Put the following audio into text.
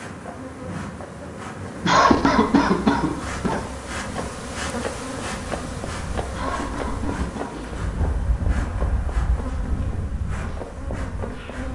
(no speech)